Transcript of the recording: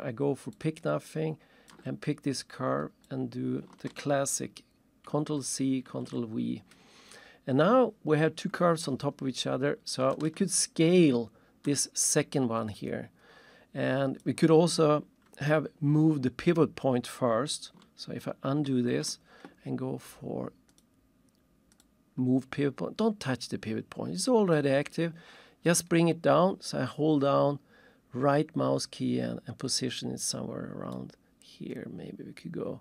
I go for pick nothing and pick this curve and do the classic Ctrl-C, Ctrl-V. And now we have two curves on top of each other, so we could scale this second one here. And we could also have moved the pivot point first. So if I undo this and go for move pivot point, don't touch the pivot point, it's already active. Just bring it down, so I hold down right mouse key and position it somewhere around here. Maybe we could go